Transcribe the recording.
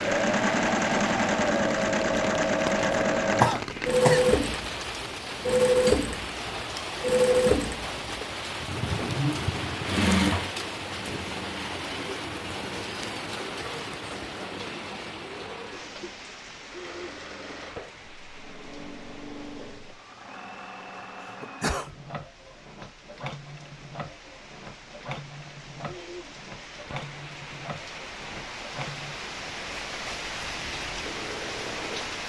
(no speech)